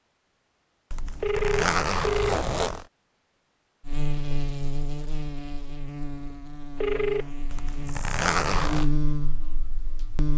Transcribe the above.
(no speech)